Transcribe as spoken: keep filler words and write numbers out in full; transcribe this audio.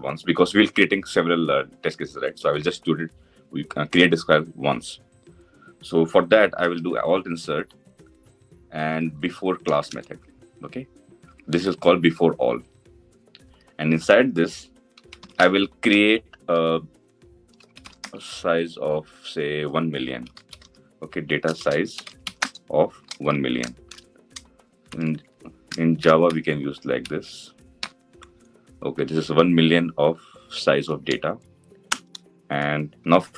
once, because we'll creating several uh, test cases, right? So I will just do it. We can create describe once. So for that, I will do alt insert and before class method. Okay, this is called before all. And inside this, I will create a, a size of say one million. Okay, data size of one million. In, in Java, we can use like this. Okay, this is one million of size of data. And now